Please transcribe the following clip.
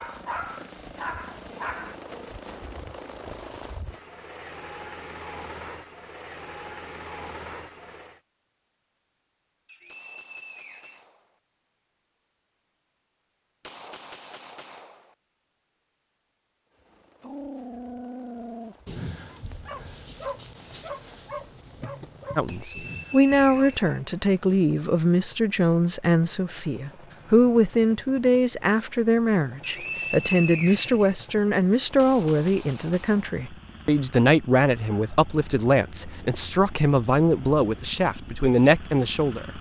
Mountains. We now return to take leave of Mr. Jones and Sophia, who, within 2 days after their marriage, attended Mr. Western and Mr. Allworthy into the country. The knight ran at him with uplifted lance, and struck him a violent blow with the shaft between the neck and the shoulder.